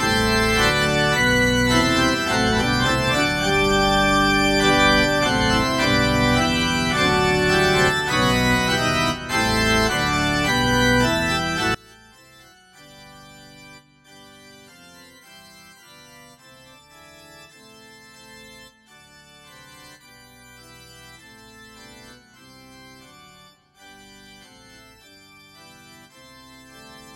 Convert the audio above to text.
(no speech)